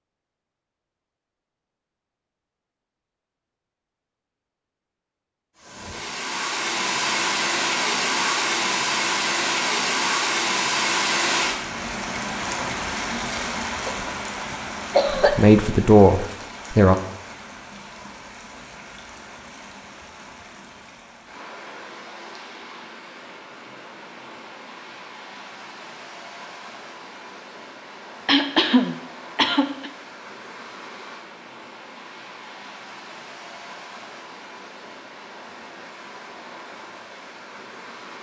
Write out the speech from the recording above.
Made for the door. There are...